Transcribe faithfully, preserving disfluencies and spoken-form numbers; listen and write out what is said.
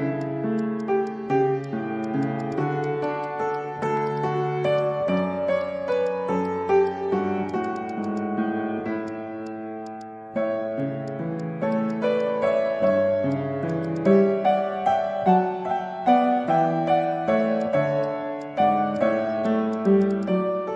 (no speech)